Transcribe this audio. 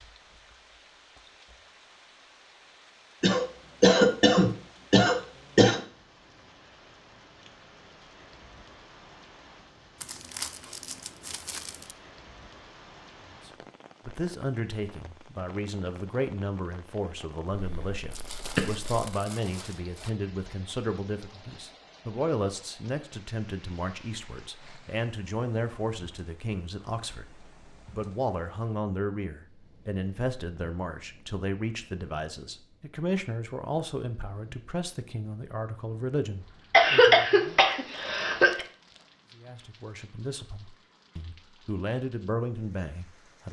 But this undertaking, by reason of the great number and force of the London militia, was thought by many to be attended with considerable difficulties. The Royalists next attempted to march eastwards, and to join their forces to the King's at Oxford, but Waller hung on their rear, and infested their march till they reached the Devizes. The commissioners were also empowered to press the King on the article of religion, ecclesiastic worship and discipline, who landed at Burlington Bay